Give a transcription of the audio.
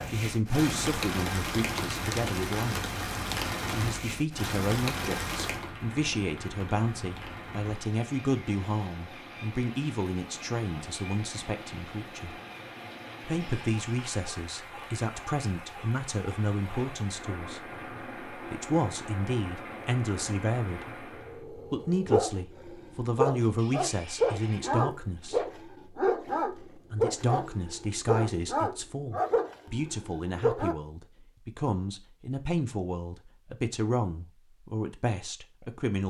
He has imposed suffering on her creatures together with life. He has defeated her own objects and vitiated her bounty by letting every good do harm and bring evil in its train to some unsuspecting creature. Fape of these recesses is at present a matter of no importance to us. It was, indeed, endlessly varied, but needlessly, for the value of a recess is in its darkness, and its darkness disguises its fall. Beautiful in a happy world becomes, in a painful world, a bitter wrong, or at best, a criminal